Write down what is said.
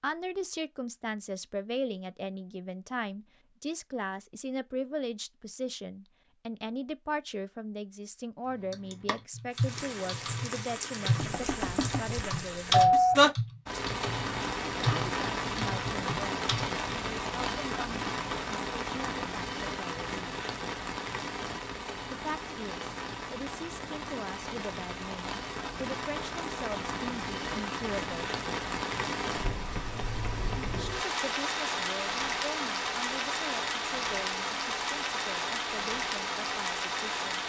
Under the circumstances prevailing at any given time, this class is in a privileged position, and any departure from the existing order may be expected to work to the detriment of the class rather than the reverse. One class of Martian brains is self-indomitable and occasionally acts authority. The fact is, the disease came to us with a bad name, for the French themselves deemed it incurable. Nations of the business world have grown up under the collective surveillance of this principle of predation or parasitism.